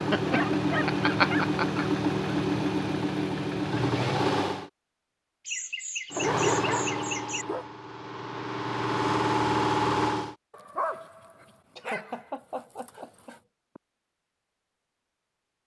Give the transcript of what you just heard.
(no speech)